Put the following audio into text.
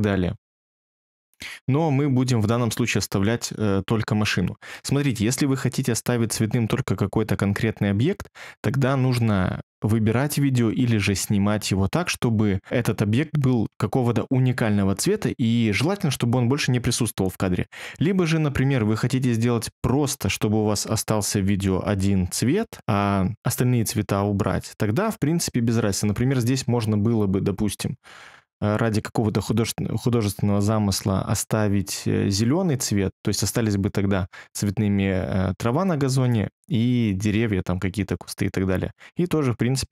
далее. Но мы будем в данном случае оставлять только машину. Смотрите, если вы хотите оставить цветным только какой-то конкретный объект, тогда нужно выбирать видео или же снимать его так, чтобы этот объект был какого-то уникального цвета и желательно, чтобы он больше не присутствовал в кадре. Либо же, например, вы хотите сделать просто, чтобы у вас остался в видео один цвет, а остальные цвета убрать. Тогда, в принципе, без разницы. Например, здесь можно было бы, допустим, ради какого-то художественного замысла оставить зеленый цвет, то есть остались бы тогда цветными трава на газоне и деревья, там какие-то кусты и так далее. И тоже, в принципе,